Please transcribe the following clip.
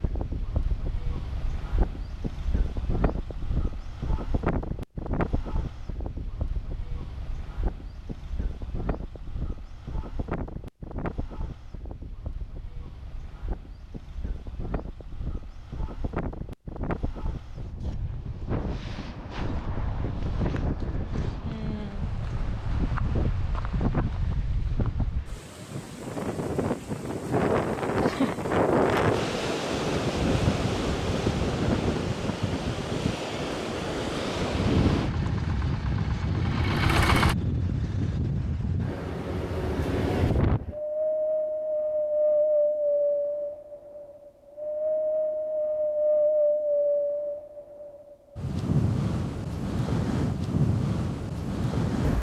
(no speech)